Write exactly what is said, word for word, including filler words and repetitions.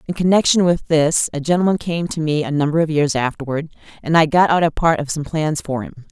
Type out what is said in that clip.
In connection with this, a gentleman came to me a number of years afterward, and I got out a part of some plans for him.